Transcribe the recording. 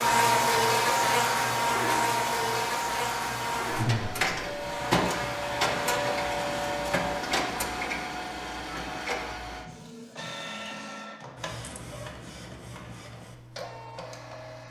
(no speech)